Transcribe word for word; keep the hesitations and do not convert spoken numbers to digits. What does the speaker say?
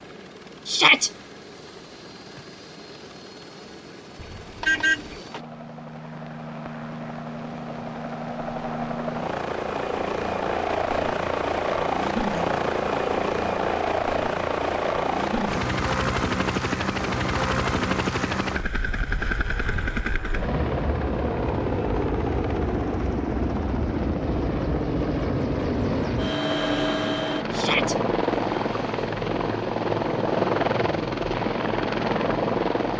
Shit! Shit!